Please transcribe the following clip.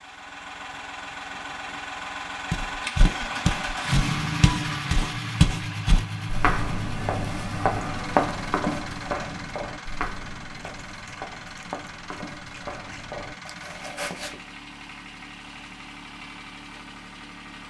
(no speech)